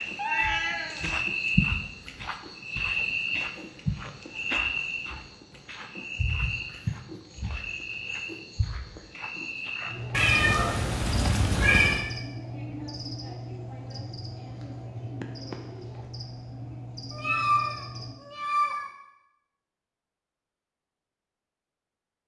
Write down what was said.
(no speech)